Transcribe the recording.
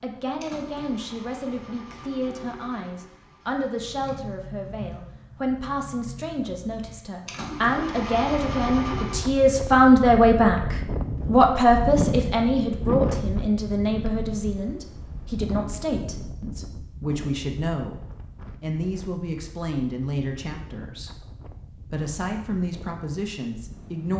Again and again she resolutely cleared her eyes, under the shelter of her veil, when passing strangers noticed her. And again the tears found their way back. What purpose, if any, had brought him into the neighborhood of Zealand? He did not state. Which we should know, and these will be explained in later chapters. But aside from these propositions, ignore